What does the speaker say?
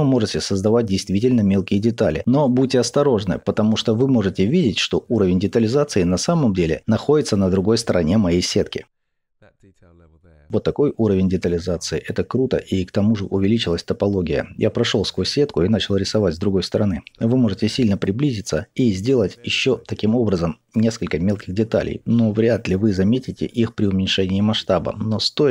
можете создавать действительно мелкие детали. Но будьте осторожны, потому что вы можете видеть, что уровень детализации на самом деле находится на другой стороне моей сетки. Вот такой уровень детализации. Это круто, и к тому же увеличилась топология. Я прошел сквозь сетку и начал рисовать с другой стороны. Вы можете сильно приблизиться и сделать еще таким образом несколько мелких деталей. Но вряд ли вы заметите их при уменьшении масштаба. Но стоит